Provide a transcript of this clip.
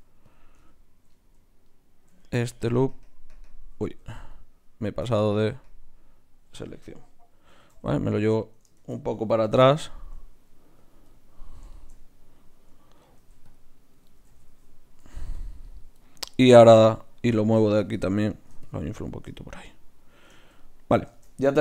este loop. Uy, me he pasado de selección. Vale, me lo llevo un poco para atrás. Y ahora, y lo muevo de aquí también. Lo inflo un poquito por ahí. Vale, ya